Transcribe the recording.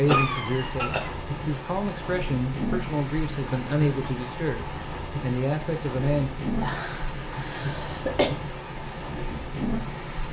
Even severe tests, whose calm expression personal griefs had been unable to disturb, and the aspect of a man